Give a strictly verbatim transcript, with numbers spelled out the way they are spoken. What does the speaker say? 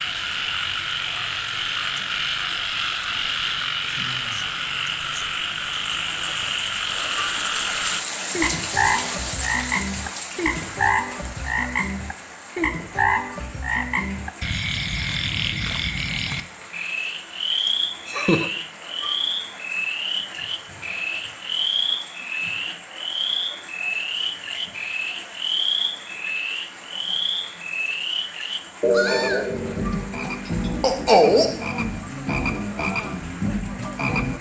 Oh.